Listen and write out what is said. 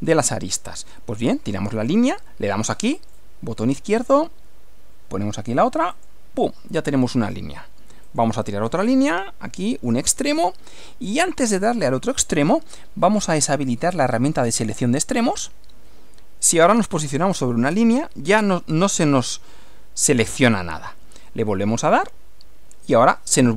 de las aristas. Pues bien, tiramos la línea, le damos aquí, botón izquierdo, ponemos aquí la otra, ¡pum! Ya tenemos una línea. Vamos a tirar otra línea, aquí un extremo, y antes de darle al otro extremo, vamos a deshabilitar la herramienta de selección de extremos. Si ahora nos posicionamos sobre una línea, ya no se nos selecciona nada. Le volvemos a dar, y ahora se nos